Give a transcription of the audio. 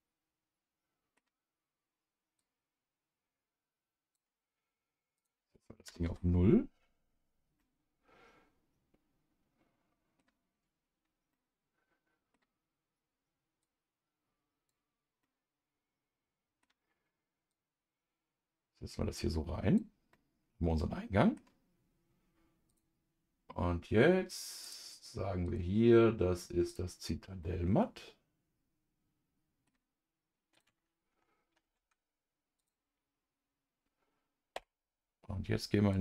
Das ging auf 0. Setzen wir das hier so rein. Haben wir unseren Eingang. Und jetzt sagen wir hier, das ist das Zitadellmatt. Und jetzt gehen wir in